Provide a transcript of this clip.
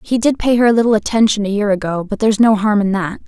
He did pay her a little attention a year ago, but there's no harm in that.